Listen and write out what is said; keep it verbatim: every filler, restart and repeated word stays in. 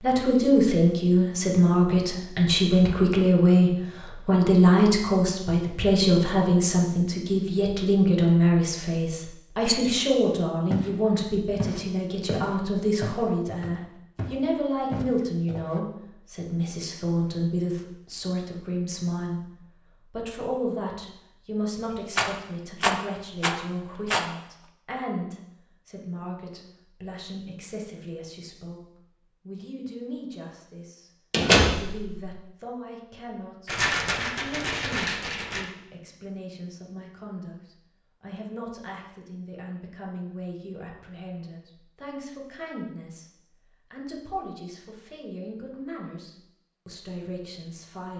"That will do, thank you," said Margaret, and she went quickly away, while delight caused by the pleasure of having something to give yet lingered on Mary's face. "I feel sure, darling, you won't be better till I get you out of this horrid air. You never liked Milton, you know," said Missus Thornton, with a sort of grim smile. "But for all that, you must not expect me to congratulate you on quitting it. And," said Margaret, blushing excessively as she spoke, "will you do me justice to believe that though I cannot and do not choose to give explanations of my conduct, I have not acted in the unbecoming way you apprehended? Thanks for kindness, and apologies for failure in good manners. Those directions fire